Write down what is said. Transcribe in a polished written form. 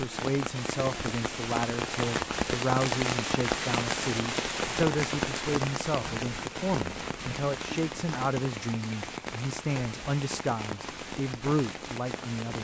persuades himself against the latter till it rouses and shakes down a city, so does he persuade himself against the former until it shakes him out of his dreaming, and he stands undisguised, a brute like any other